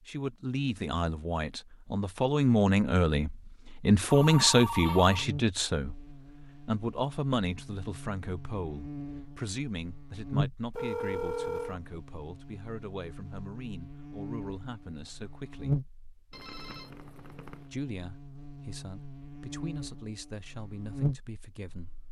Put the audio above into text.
She would leave the Isle of Wight on the following morning early, informing Sophie why she did so, and would offer money to the little Franco-Pole, presuming that it might not be agreeable to the Franco-Pole to be hurried away from her marine or rural happiness so quickly. "Julia," he said, "between us at least there shall be nothing to be forgiven.